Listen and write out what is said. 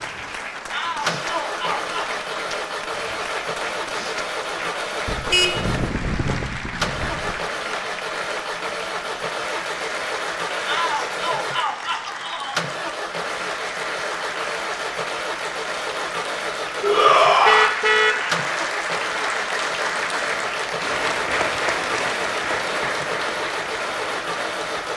(no speech)